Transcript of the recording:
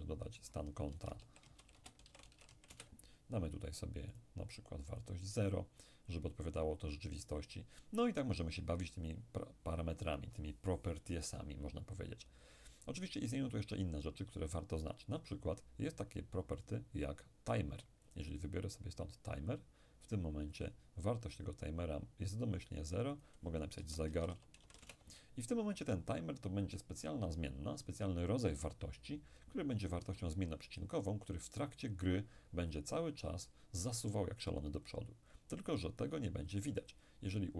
dodać stan konta. Damy tutaj sobie na przykład wartość 0, żeby odpowiadało to rzeczywistości. No i tak możemy się bawić tymi parametrami, tymi propertiesami, można powiedzieć. Oczywiście istnieją tu jeszcze inne rzeczy, które warto znać. Na przykład jest takie property jak timer. Jeżeli wybiorę sobie stąd timer, w tym momencie wartość tego timera jest domyślnie 0, mogę napisać zegar. I w tym momencie ten timer to będzie specjalna zmienna, specjalny rodzaj wartości, który będzie wartością zmiennoprzycinkową, który w trakcie gry będzie cały czas zasuwał jak szalony do przodu. Tylko że tego nie będzie widać. Jeżeli